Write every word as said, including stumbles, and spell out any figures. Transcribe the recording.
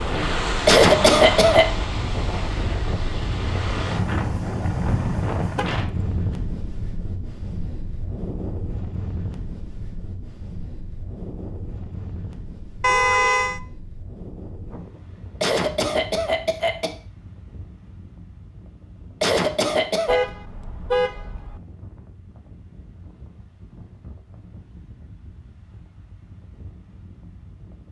(no speech)